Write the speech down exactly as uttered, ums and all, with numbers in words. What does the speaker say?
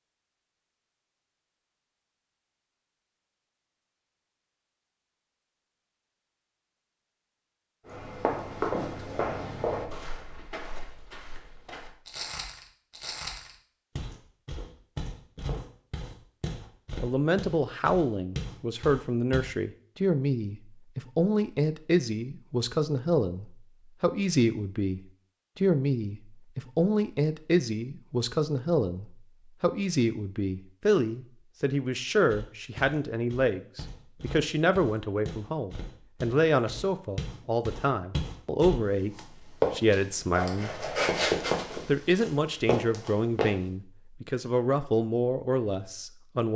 A lamentable howling was heard from the nursery. "Dear me, if only Aunt Izzie was Cousin Helen, how easy it would be! Dear me, if only Aunt Izzie was Cousin Helen, how easy it would be!" Billy said he was sure she hadn't any legs, because she never went away from home, and lay on a sofa all the time. "All over, eh?" she added, smiling. There isn't much danger of growing vain because of a ruffle more or less on